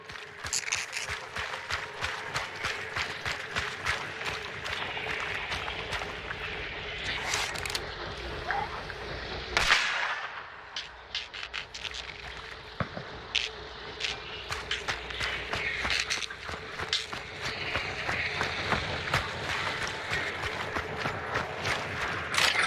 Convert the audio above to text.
(no speech)